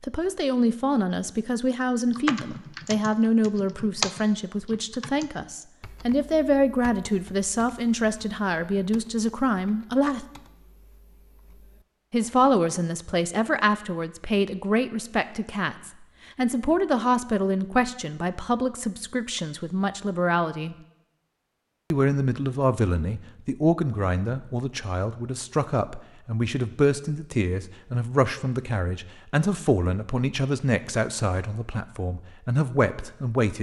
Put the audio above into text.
Suppose they only fawn on us because we house and feed them. They have no nobler proofs of friendship with which to thank us. And if their very gratitude for this self-interested hire be adduced as a crime, alas! His followers in this place ever afterwards paid great respect to cats, and supported the hospital in question by public subscriptions with much liberality. If we were in the middle of our villainy, the organ-grinder or the child would have struck up, and we should have burst into tears, and have rushed from the carriage, and have fallen upon each other's necks outside on the platform, and have wept and waited